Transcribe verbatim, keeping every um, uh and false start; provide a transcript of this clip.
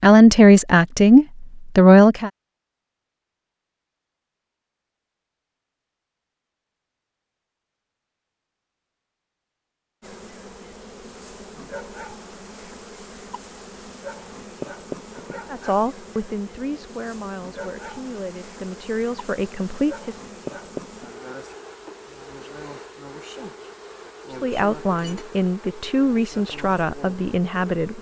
Alan Terry's acting, the Royal Academy. That's all. Within three square miles were accumulated the materials for a complete history outlined in the two recent strata of the inhabited